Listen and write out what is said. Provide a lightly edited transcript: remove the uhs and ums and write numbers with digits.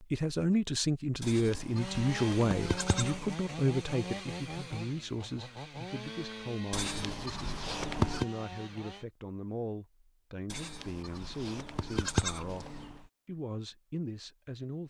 It has only to sink into the earth in its usual way, and you could not overtake it if you had the resources of the biggest coal mines in existence. The night had a good effect on them all. Danger, being unseen, seemed far off. It was, in this, as in all